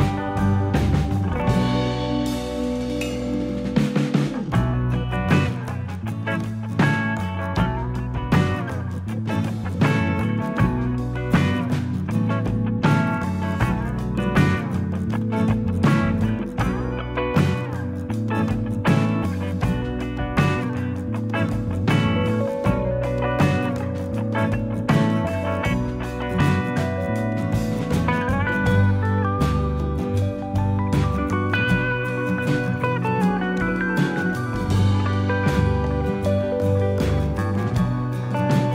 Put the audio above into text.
(no speech)